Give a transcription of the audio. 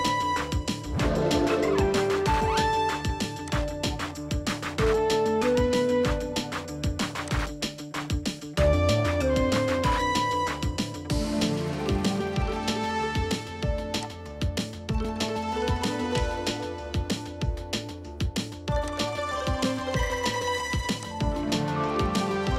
(no speech)